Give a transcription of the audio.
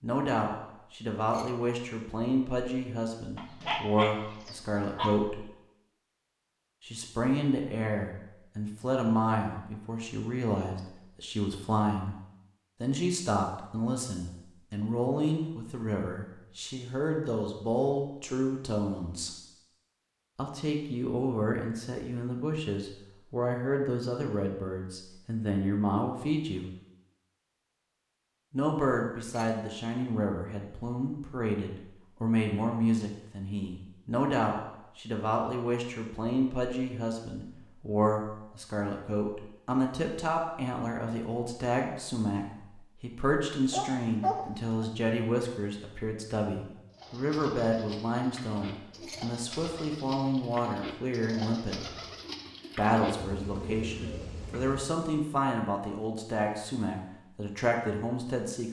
No doubt, she devoutly wished her plain, pudgy husband wore a scarlet coat. She sprang into air and fled a mile before she realized that she was flying. Then she stopped and listened, and rolling with the river, she heard those bold, true tones. "I'll take you over and set you in the bushes where I heard those other redbirds, and then your ma will feed you." No bird beside the shining river had plumed, paraded, or made more music than he. No doubt, she devoutly wished her plain, pudgy husband wore a scarlet coat. On the tip-top antler of the old stag sumac, he perched and strained until his jetty whiskers appeared stubby. The riverbed was limestone, and the swiftly flowing water clear and limpid. Battles were his location, for there was something fine about the old stag sumac that attracted homestead seekers.